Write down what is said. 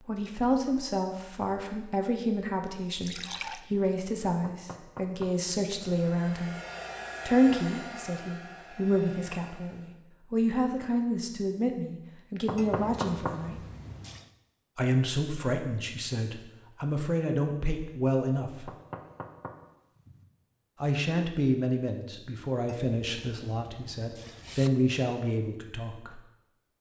When he felt himself far from every human habitation, he raised his eyes and gazed searchingly around him. "Turnkey," said he, removing his cap politely, "will you have the kindness to admit me, and give me a lodging for the night?" "I am so frightened," she said. "I'm afraid I don't paint well enough." "I shan't be many minutes before I finish this lot," he said. "Then we shall be able to talk."